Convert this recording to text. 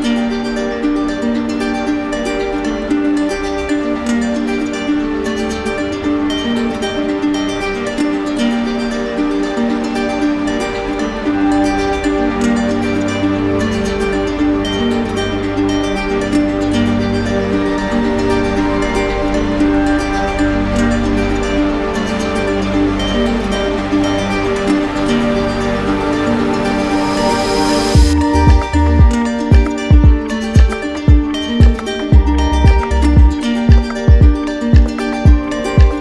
(no speech)